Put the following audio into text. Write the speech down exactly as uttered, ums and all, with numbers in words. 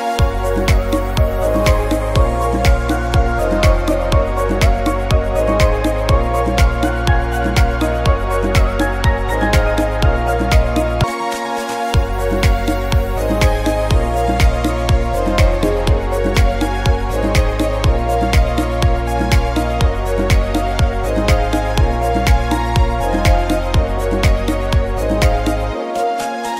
(no speech)